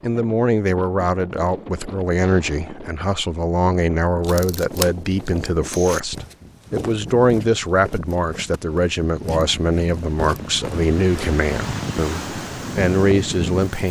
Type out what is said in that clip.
In the morning, they were routed out with early energy and hustled along a narrow road that led deep into the forest. It was during this rapid march that the regiment lost many of the marks of a new command, and raised his limp hand